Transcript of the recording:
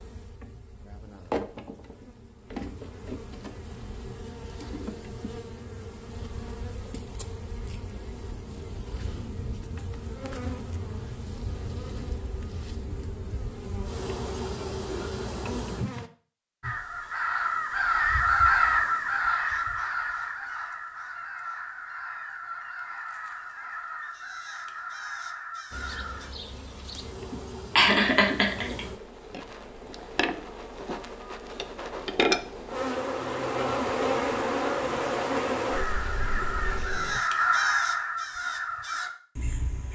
Grab another.